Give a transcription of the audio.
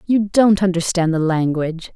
You don't understand the language.